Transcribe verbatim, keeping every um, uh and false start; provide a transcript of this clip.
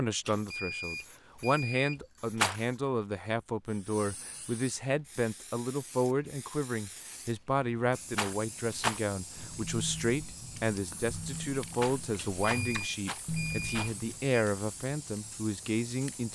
Finished on the threshold, one hand on the handle of the half-open door, with his head bent a little forward and quivering, his body wrapped in a white dressing gown, which was straight and as destitute of folds as the winding sheet, and he had the air of a phantom who is gazing into